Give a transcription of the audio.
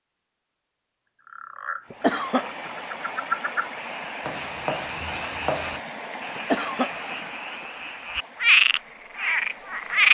(no speech)